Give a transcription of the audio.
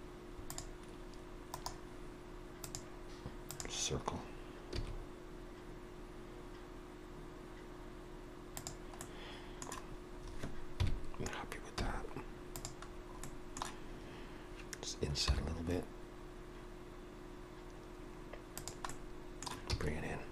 circle. I'm happy with that. Just inset a little bit. Bring it in.